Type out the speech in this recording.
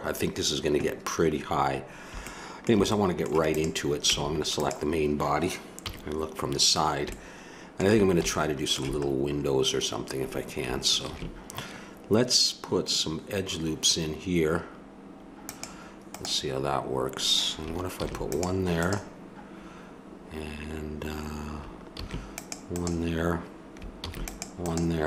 I think this is going to get pretty high. Anyways, I want to get right into it, so I'm going to select the main body and look from the side. And I think I'm going to try to do some little windows or something if I can. So let's put some edge loops in here. Let's see how that works. And what if I put one there and one there, one there.